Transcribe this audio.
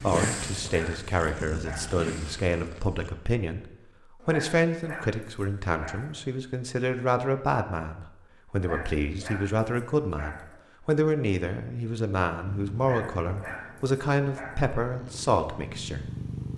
or, to state his character as it stood in the scale of public opinion, when his friends and critics were in tantrums, he was considered rather a bad man. When they were pleased, he was rather a good man. When they were neither, he was a man whose moral colour was a kind of pepper and salt mixture.